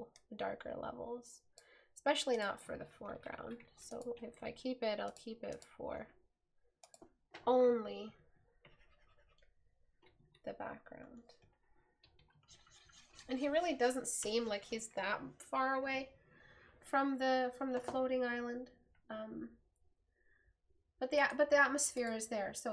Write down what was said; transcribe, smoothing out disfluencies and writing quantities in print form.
darker levels, especially not for the foreground. So if I keep it, I'll keep it for only the background. And he really doesn't seem like he's that far away from the floating island, but the atmosphere is there. So